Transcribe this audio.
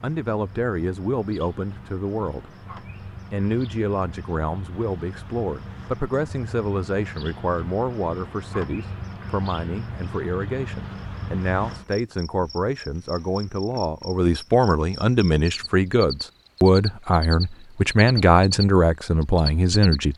Undeveloped areas will be opened to the world, and new geologic realms will be explored. But progressing civilization required more water for cities, for mining, and for irrigation. And now states and corporations are going to law over these formerly undiminished free goods, wood, iron, which man guides and directs in applying his energy